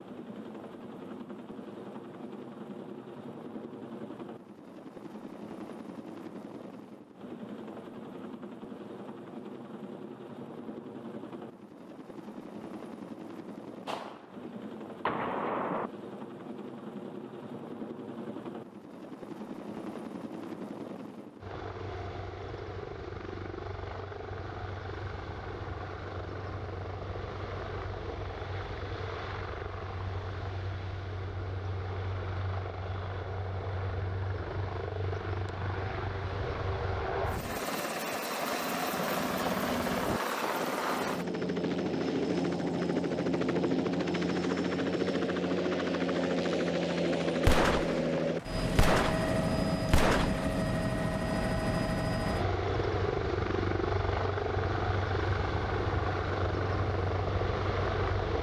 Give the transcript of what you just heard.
(no speech)